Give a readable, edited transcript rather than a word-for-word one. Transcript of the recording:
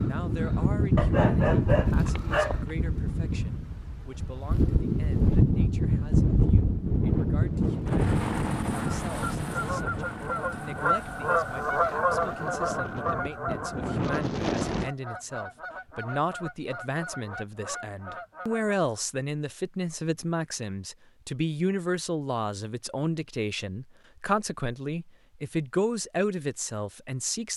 Now there are in humanity capacities of greater perfection, which belong to the end that nature has in view in regard to humanity and ourselves as the subject. To neglect these might perhaps be consistent with the maintenance of humanity as an end in itself, but not with the advancement of this end. Nowhere else than in the fitness of its maxims to be universal laws of its own dictation. Consequently, if it goes out of itself and seeks